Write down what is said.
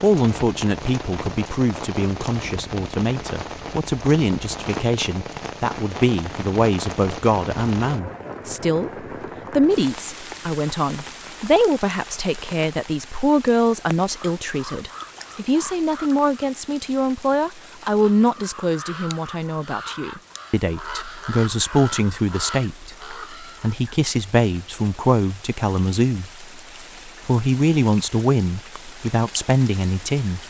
All unfortunate people could be proved to be unconscious automata. What a brilliant justification that would be for the ways of both God and man. Still, the middies, I went on, they will perhaps take care that these poor girls are not ill-treated. If you say nothing more against me to your employer, I will not disclose to him what I know about you. Candidate goes a-sporting through the state, and he kisses babes from Quo to Kalamazoo, for he really wants to win without spending any tin.